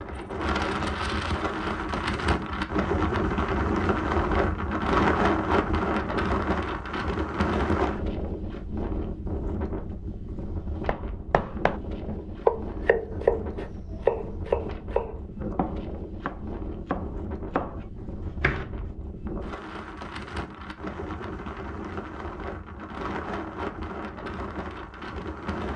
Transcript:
(no speech)